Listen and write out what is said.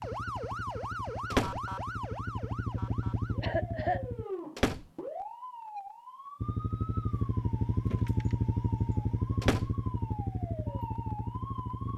(no speech)